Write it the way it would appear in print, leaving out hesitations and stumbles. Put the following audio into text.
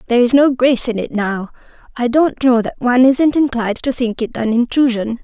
There is no grace in it now. I don't know that one isn't inclined to think it an intrusion.